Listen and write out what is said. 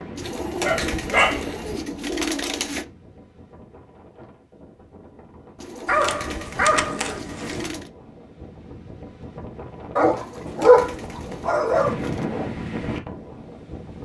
(no speech)